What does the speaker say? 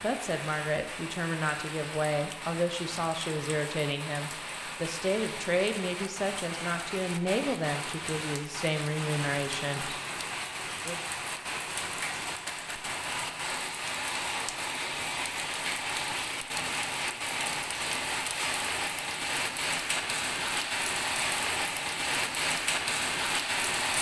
"But," said Margaret, determined not to give way, although she saw she was irritating him, "the state of trade may be such as not to enable them to give you the same remuneration."